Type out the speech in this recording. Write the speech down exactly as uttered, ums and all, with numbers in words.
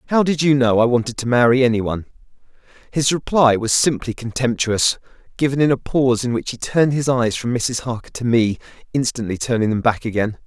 How did you know I wanted to marry anyone?" His reply was simply contemptuous, given in a pause in which he turned his eyes from Missus Harker to me, instantly turning them back again.